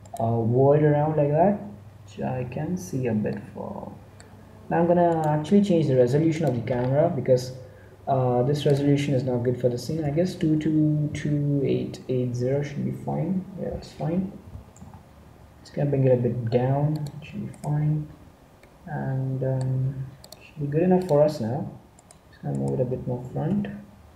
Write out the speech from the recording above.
world around like that, so I can see a bit far. Now I'm gonna actually change the resolution of the camera because this resolution is not good for the scene. I guess 22880 should be fine. Yeah, that's fine. Just gonna bring it a bit down. It should be fine, and should be good enough for us now. Just gonna move it a bit more front.